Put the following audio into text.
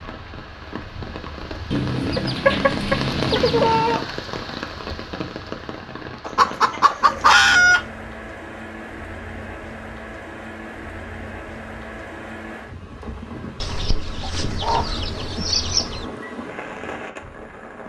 (no speech)